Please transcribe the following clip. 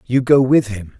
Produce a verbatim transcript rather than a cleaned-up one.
You go with him.